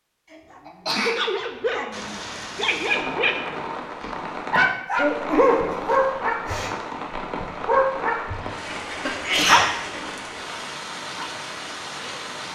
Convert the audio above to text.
(no speech)